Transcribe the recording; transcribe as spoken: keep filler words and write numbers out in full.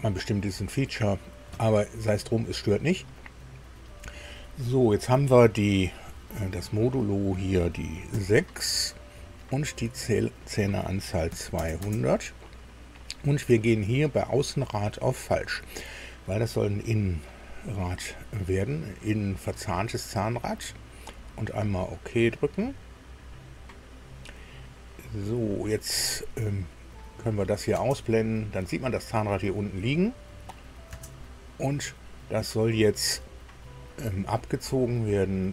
Man bestimmt, ist ein Feature, aber sei es drum, es stört nicht. So, jetzt haben wir die, das Modulo hier, die sechs und die Zähneanzahl zweihundert. Und wir gehen hier bei Außenrad auf falsch, weil das soll ein Innenrad werden, innen verzahntes Zahnrad. Und einmal OK drücken. So, jetzt ähm, können wir das hier ausblenden. Dann sieht man das Zahnrad hier unten liegen. Und das soll jetzt ähm, abgezogen werden